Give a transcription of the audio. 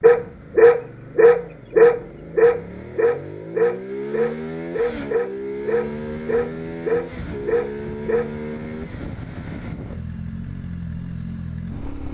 (no speech)